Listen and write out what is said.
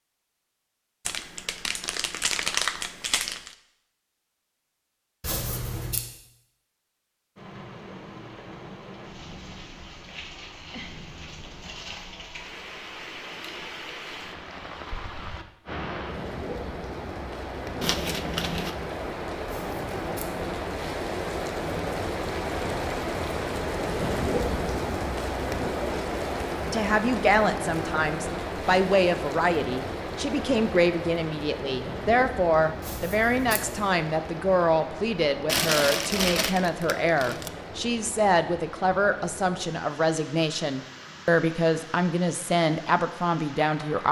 To have you gallant sometimes, by way of variety. She became grave again immediately. Therefore, the very next time that the girl pleaded with her to make Kenneth her heir, she said with a clever assumption of resignation, because I'm gonna send Abercrombie down to your